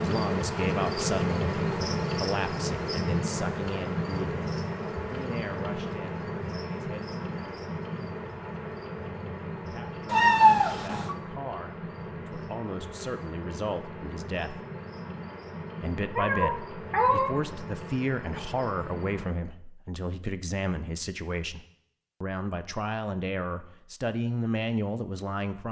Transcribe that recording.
lungs gave up suddenly, collapsing and then sucking in fluid. Clean air rushed in, turning his head to the car, which would almost certainly result in his death. And bit by bit, he forced the fear and horror away from him until he could examine his situation. Around by trial and error, studying the manual that was lying